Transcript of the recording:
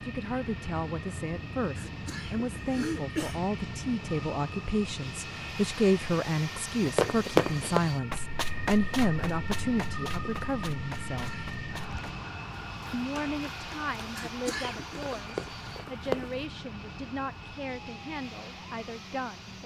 She could hardly tell what to say at first, and was thankful for all the tea-table occupations, which gave her an excuse for keeping silence, and him an opportunity of recovering himself. A morning of time had lived out of doors, a generation that did not care to handle either gun